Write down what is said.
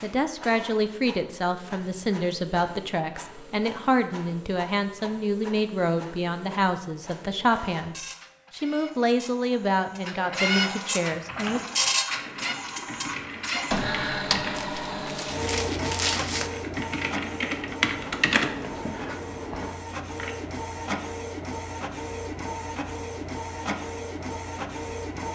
The dust gradually freed itself from the cinders about the tracks, and it hardened into a handsome, newly made road beyond the houses of the shop hands. She moved lazily about and got them into chairs, and with